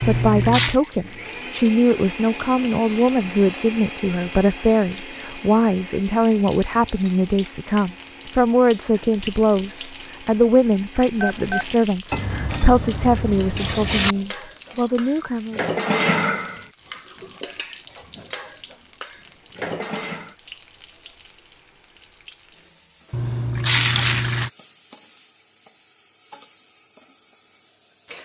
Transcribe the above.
but by that token she knew it was no common old woman who had given it to her, but a fairy, wise in telling what would happen in the days to come. From words there came to blows, and the women, frightened at the disturbance, pelted Tephany with insulting names, while the newcomers